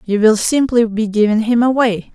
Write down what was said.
You will simply be giving him away.